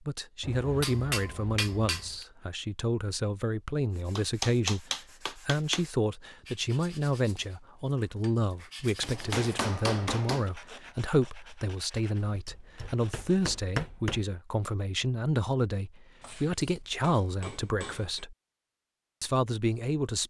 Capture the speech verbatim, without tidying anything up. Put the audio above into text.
But she had already married for money once, as she told herself very plainly on this occasion, and she thought that she might now venture on a little love. We expect a visit from them tomorrow, and hope they will stay the night. And on Thursday, which is a confirmation and a holiday, we are to get Charles out to breakfast. His father's being able to